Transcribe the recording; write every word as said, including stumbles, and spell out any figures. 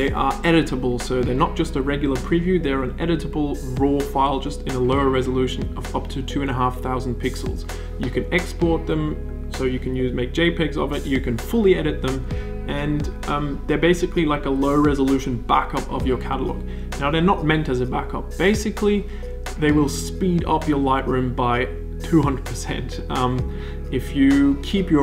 They are editable, so they're not just a regular preview, they're an editable raw file just in a lower resolution of up to two and a half thousand pixels. You can export them, so you can use make JPEGs of it, you can fully edit them, and um, they're basically like a low resolution backup of your catalog. Now they're not meant as a backup. Basically, they will speed up your Lightroom by two hundred percent. Um, if you keep your